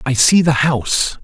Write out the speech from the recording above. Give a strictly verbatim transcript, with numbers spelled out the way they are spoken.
I see the house.